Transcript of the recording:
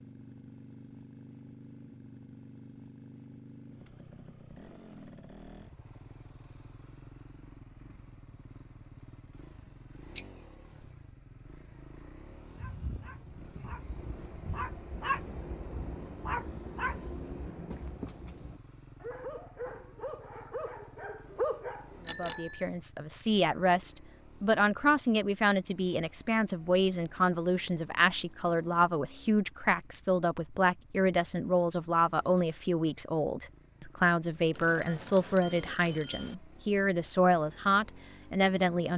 Above the appearance of a sea at rest, but on crossing it we found it to be an expanse of waves and convolutions of ashy-colored lava with huge cracks filled up with black iridescent rolls of lava only a few weeks old. Clouds of vapor and sulfuretted hydrogen. Here the soil is hot and evidently